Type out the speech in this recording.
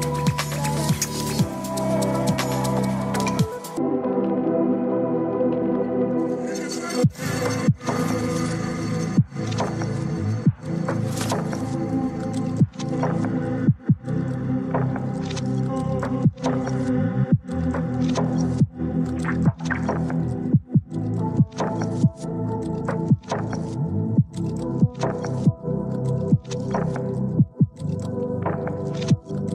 (no speech)